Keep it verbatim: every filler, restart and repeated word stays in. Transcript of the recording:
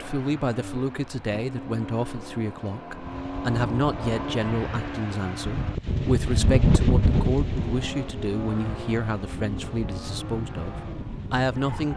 fully by the felucca today that went off at three o'clock, and have not yet General Acton's answer, with respect to what the court would wish you to do when you hear how the French fleet is disposed of. I have nothing